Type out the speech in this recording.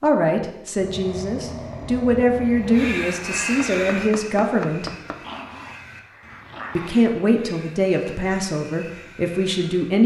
"All right," said Jesus. "Do whatever your duty is to Caesar and his government. We can't wait till the day of the Passover. If we should do any